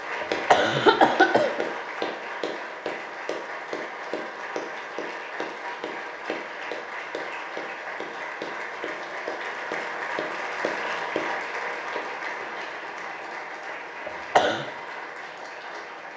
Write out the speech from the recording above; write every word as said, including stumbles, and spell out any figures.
(no speech)